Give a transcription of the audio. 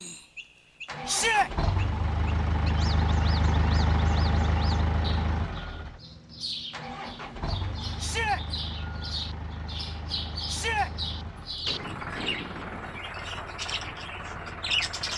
Shit! Shit! Shit!